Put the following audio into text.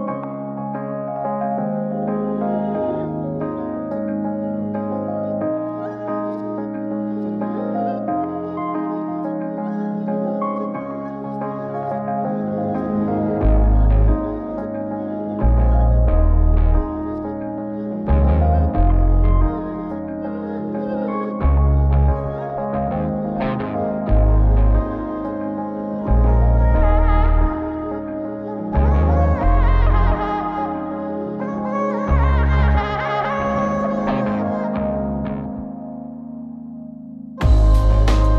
(no speech)